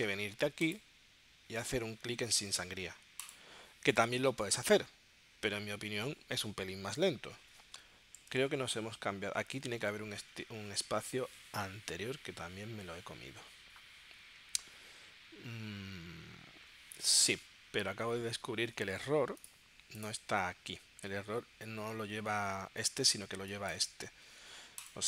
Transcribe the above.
que venirte aquí y hacer un clic en Sin Sangría, que también lo puedes hacer, pero en mi opinión es un pelín más lento. Creo que nos hemos cambiado. Aquí tiene que haber un espacio anterior que también me lo he comido. Sí, pero acabo de descubrir que el error no está aquí. El error no lo lleva este, sino que lo lleva este.